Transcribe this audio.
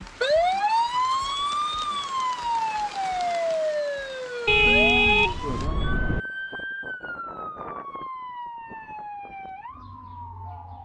(no speech)